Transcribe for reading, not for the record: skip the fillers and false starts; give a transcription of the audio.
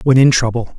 when in trouble.